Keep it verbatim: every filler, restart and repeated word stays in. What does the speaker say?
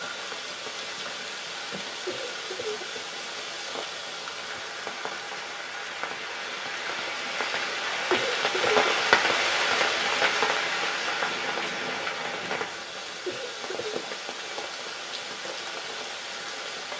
(no speech)